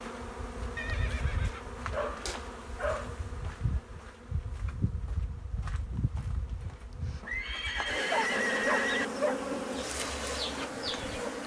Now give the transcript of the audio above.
(no speech)